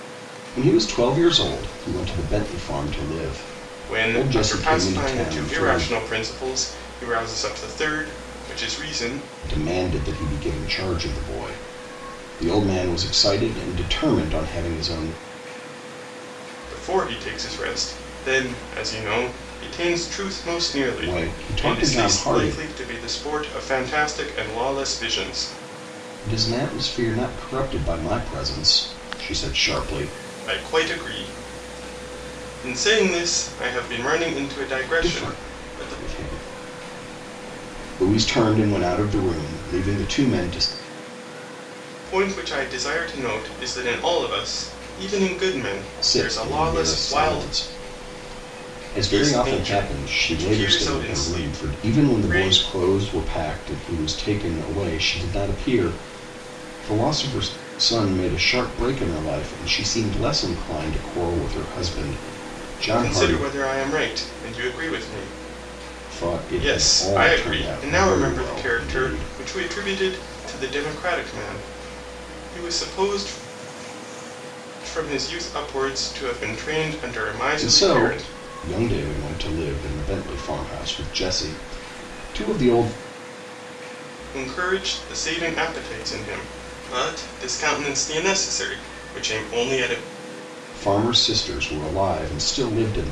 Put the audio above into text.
When he was 12 years old, he went to the Bentley farm to live. When, after pacifying the two irrational principles, he rouses up the third, which is reason, demanded that he be given charge of the boy. The old man was excited and determined on having his own. Before he takes his rest, then, as you know, he attains truth most nearly, and is least likely to be the sport of fantastic and lawless visions. It is an atmosphere not corrupted by my presence, she said sharply. I quite agree. In saying this, I have been running into a digression. Louise turned and went out of the room, leaving the two men to... The point which I desire to note is that in all of us, even in good men, there's a lawless, wild... As very often happened, she later stayed in her room, for even when the boy's clothes were packed and he was taken away, she did not appear. The loss of her son made a sharp break in her life, and she seemed less inclined to quarrel with her husband. John Consider whether I am right, and you agree with me. Yes, I agree, and now remember the character which we attributed to the democratic man. He was supposed from his youth upwards to have been trained under a miserly parent. Young David went to live in the Bentley farmhouse with Jessie. Two of the old encouraged the saving appetites in him, but discountenanced the unnecessary, which aimed only at it. Farmers' sisters were alive and still lived in